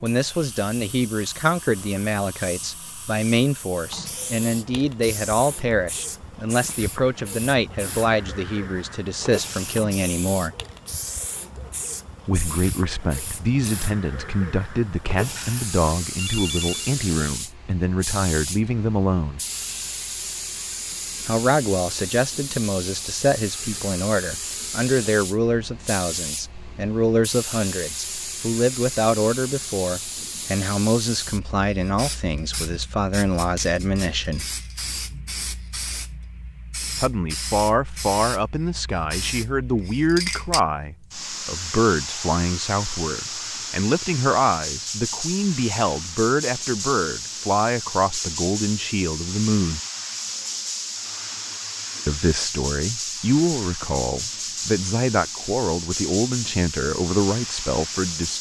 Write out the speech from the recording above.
When this was done, the Hebrews conquered the Amalekites by main force, and indeed they had all perished, unless the approach of the night had obliged the Hebrews to desist from killing any more. With great respect, these attendants conducted the cat and the dog into a little anteroom, and then retired, leaving them alone. How Raguel suggested to Moses to set his people in order, under their rulers of thousands, and rulers of hundreds, who lived without order before, and how Moses complied in all things with his father-in-law's admonition. Suddenly, far, far up in the sky, she heard the weird cry of birds flying southward, and lifting her eyes, the queen beheld bird after bird fly across the golden shield of the moon. Of this story, you will recall that Zadok quarreled with the old enchanter over the right spell for